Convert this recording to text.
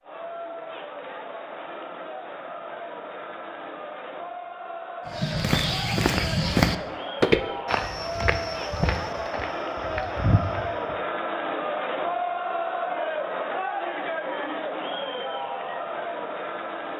(no speech)